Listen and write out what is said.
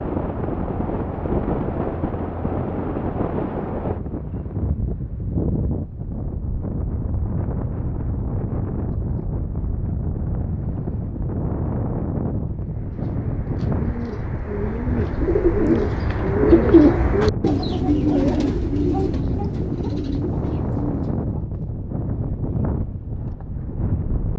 (no speech)